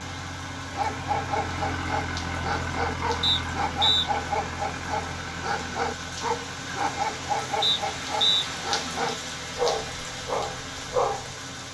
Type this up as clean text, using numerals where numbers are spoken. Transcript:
(no speech)